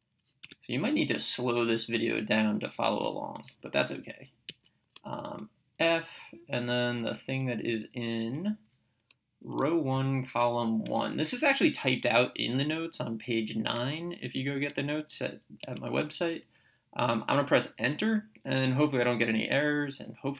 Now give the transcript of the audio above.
So you might need to slow this video down to follow along, but that's okay. F, and then the thing that is in row 1, column 1. This is actually typed out in the notes on page 9 if you go get the notes at my website. I'm going to press enter, and hopefully I don't get any errors, and hopefully